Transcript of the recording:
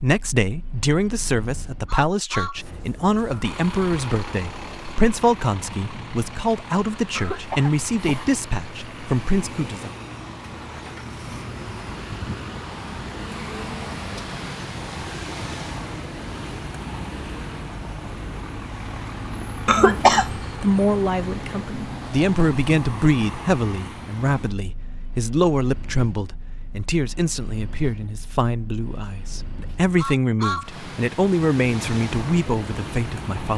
Next day, during the service at the palace church in honor of the emperor's birthday, Prince Volkonsky was called out of the church and received a dispatch from Prince Kutuzov. The more lively company. The emperor began to breathe heavily and rapidly. His lower lip trembled, and tears instantly appeared in his fine blue eyes. Everything removed, and it only remains for me to weep over the fate of my father.